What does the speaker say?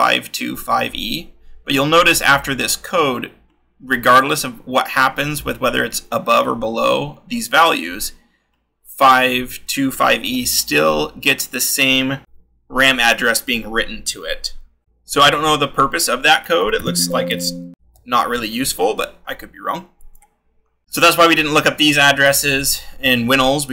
525E. But you'll notice after this code, regardless of what happens with whether it's above or below these values, 525E still gets the same RAM address being written to it. So I don't know the purpose of that code. It looks like it's not really useful, but I could be wrong. So that's why we didn't look up these addresses in Winls.